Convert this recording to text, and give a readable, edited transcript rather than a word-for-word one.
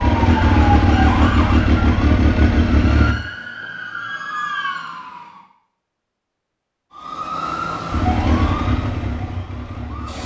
(no speech)